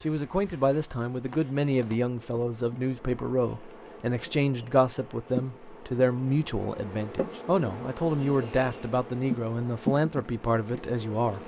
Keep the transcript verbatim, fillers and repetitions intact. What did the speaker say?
She was acquainted by this time with a good many of the young fellows of Newspaper Row, and exchanged gossip with them to their mutual advantage. Oh no, I told him you were daft about the Negro and the philanthropy part of it, as you are.